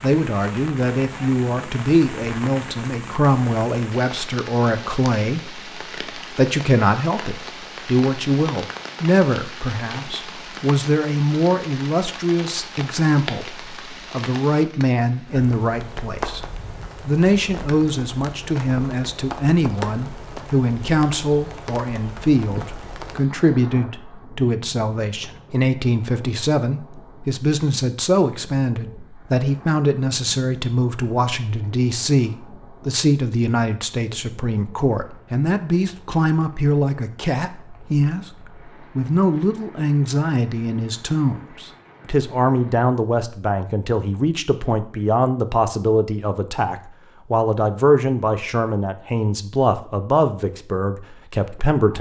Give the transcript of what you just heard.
They would argue that if you are to be a Milton, a Cromwell, a Webster, or a Clay, that you cannot help it. Do what you will. Never, perhaps, was there a more illustrious example of the right man in the right place. The nation owes as much to him as to anyone who in council or in field contributed to its salvation. In 1857, his business had so expanded that he found it necessary to move to Washington, D.C., the seat of the United States Supreme Court. "And that beast climb up here like a cat?" he asked, with no little anxiety in his tones. His army down the West Bank until he reached a point beyond the possibility of attack, while a diversion by Sherman at Haines' Bluff above Vicksburg kept Pemberton